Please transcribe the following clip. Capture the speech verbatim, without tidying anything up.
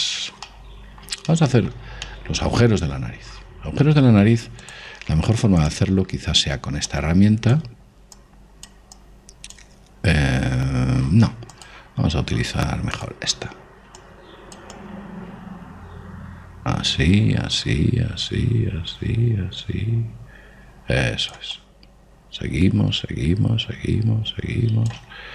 Vamos a hacer los agujeros de la nariz. Agujeros de la nariz, la mejor forma de hacerlo quizás sea con esta herramienta. Eh, no, vamos a utilizar mejor esta. Así, así, así, así, así. Eso es. Seguimos, seguimos, seguimos, seguimos.